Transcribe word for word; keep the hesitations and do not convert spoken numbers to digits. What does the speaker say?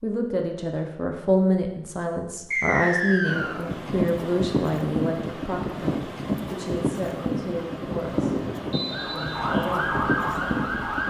We looked at each other for a full minute in silence, our eyes meeting in the clear bluish light of the electric pocket lamp which he had set on the table before us.